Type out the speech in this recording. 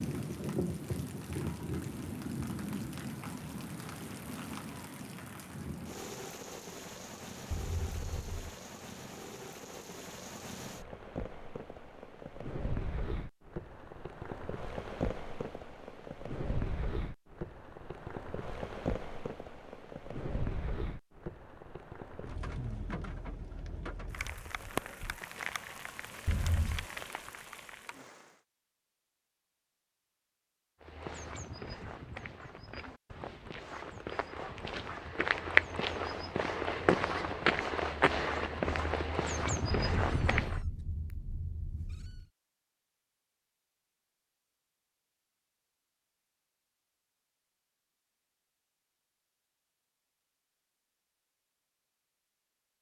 (no speech)